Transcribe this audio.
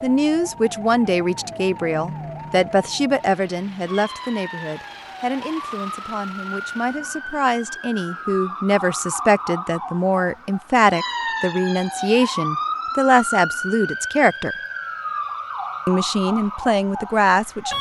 The news, which one day reached Gabriel, that Bathsheba Everden had left the neighborhood, had an influence upon him which might have surprised any who never suspected that the more emphatic the renunciation, the less absolute its character. Machine and playing with the grass which